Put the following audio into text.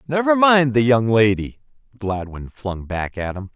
Never mind the young lady, Gladwin flung back at him.